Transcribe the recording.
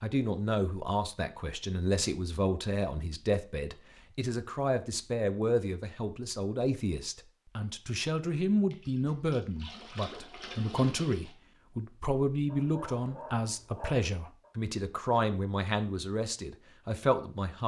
I do not know who asked that question, unless it was Voltaire on his deathbed. It is a cry of despair worthy of a helpless old atheist. And to shelter him would be no burden, but, on the contrary, would probably be looked on as a pleasure. I committed a crime when my hand was arrested. I felt that my heart